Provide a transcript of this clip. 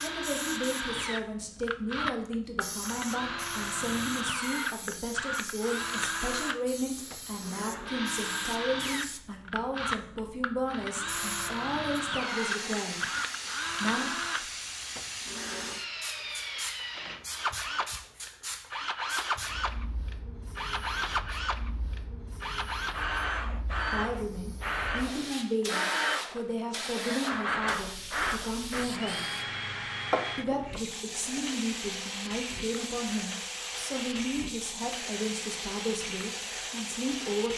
When the disobedient servants take Nur al-Din to the commandant and send him a suit of the best of his own, a special raiment and napkins and towelry and bowls and perfume burners and all else that was required. Now, all women, weeping and wailing, for they have forbidden her father to come near her. He wept with exceeding weeping, and night came upon him, so he leaned his head against his father's grave and sleep over